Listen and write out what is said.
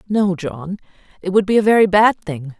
"No, John, it would be a very bad thing.